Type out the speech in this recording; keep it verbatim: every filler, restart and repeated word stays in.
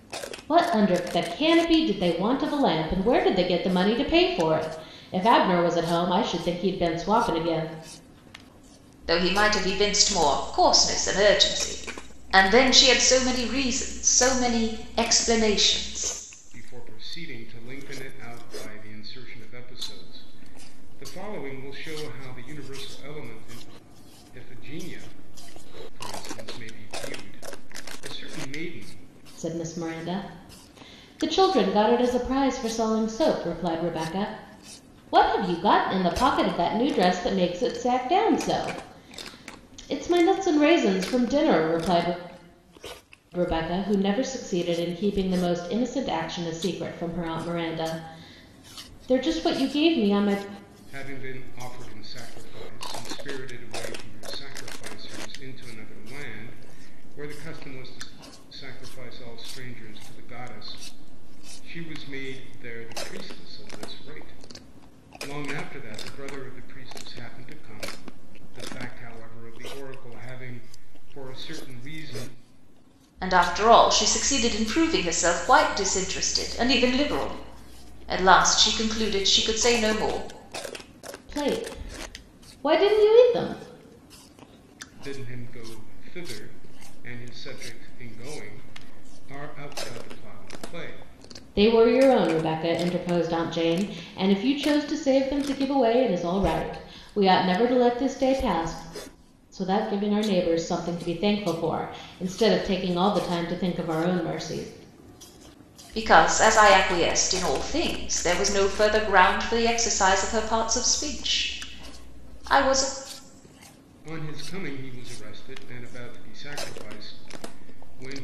What under the canopy did they want of a lamp, and where did they get the money to pay for it? If Abner was at home, I should think he'd been swapping again. Though he might have evinced more coarseness and urgency. And then she had so many reasons, so many explanations. Before proceeding to lengthen it out by the insertion of episodes, the following will show how the universal element in Iphigenia, for instance, may be viewed. A certain maiden, said Miss Miranda. The children got it as a prize for selling soap, replied Rebecca. What have you got in the pocket of that new dress that makes it sag down so? It's my nuts and raisins from dinner, replied Rebecca, who never succeeded in keeping the most innocent action a secret from her Aunt Miranda. They're just what you gave me on my... Having been offered in sacrifice and spirited away from her sacrificers into another land, where the custom was to sacrifice all strangers to the goddess, she was made there the priestess of this rite. Long after that, the brother of the priestess happened to come. The fact, however, of the oracle having, for a certain reason... And after all, she succeeded in proving herself quite disinterested, and even liberal. At last she concluded she could say no more. Plate. Why didn't you eat them? Bidden him go thither, and his subject in going, are outside the plot of the play. They were your own, Rebecca, interposed Aunt Jane, and if you chose to save them to give away, it is all right. We ought never to let this day pass without giving our neighbors something to be thankful for, instead of taking all the time to think of our own mercies. Because, as I acquiesced in all things, there was no further ground for the exercise of her parts of speech. I was a... On his coming he was arrested and about to be sacrificed.